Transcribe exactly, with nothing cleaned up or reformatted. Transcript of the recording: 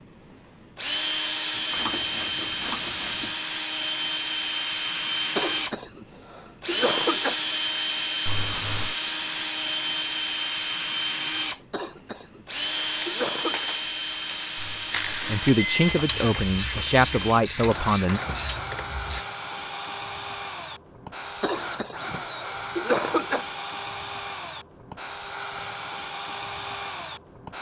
And through the chink of its opening, a shaft of light fell upon the